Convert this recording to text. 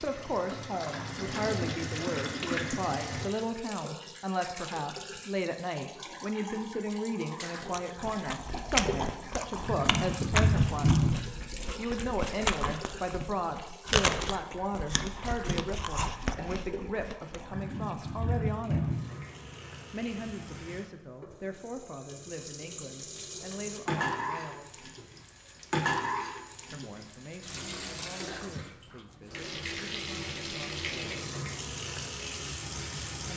Of course home would hardly be the word she would apply to little towns, unless perhaps, late at night, when you'd been sitting reading in a quiet corner, somewhere, such a book as the present one. You would know it anywhere by the broad, still, black water with hardly a ripple, and with the grip of the coming frost already on it. Many hundreds of years ago their forefathers lived in England, and later on in Wales. For more information or to volunteer, please visit rivervalley.org.